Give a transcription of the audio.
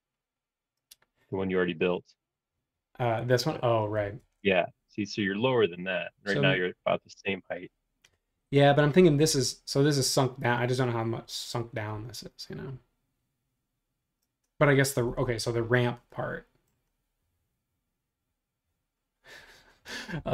The one you already built. This one? Oh, right. Yeah. See, so you're lower than that. Right now you're about the same height. Yeah, but I'm thinking this is sunk down. I just don't know how much sunk down this is, you know. But I guess okay, so the ramp part.